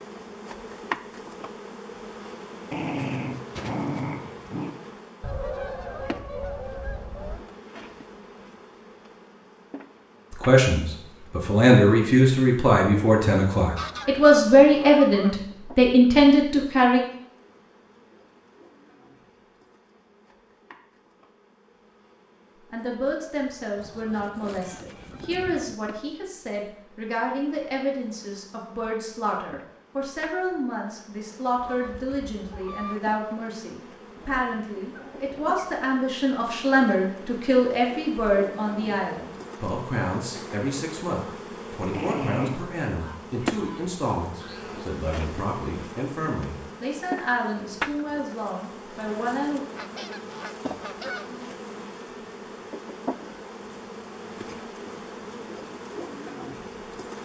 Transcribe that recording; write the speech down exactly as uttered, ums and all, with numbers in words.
Questions, but Philander refused to reply before ten o'clock. It was very evident they intended to carry and the birds themselves were not molested. Here is what he has said regarding the evidences of bird slaughter. For several months they slaughtered diligently and without mercy. Apparently, it was the ambition of Schlemmer to kill every bird on the island. twelve crowns every six months, twenty-four crowns per annum, in two installments, said Levin promptly and firmly. Laysan Island is two miles long by one and